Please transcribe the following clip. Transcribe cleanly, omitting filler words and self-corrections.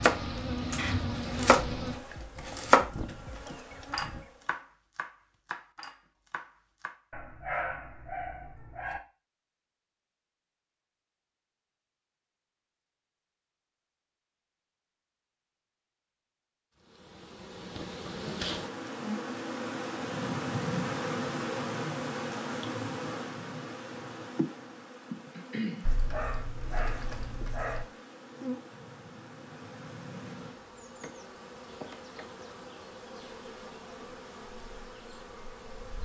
(no speech)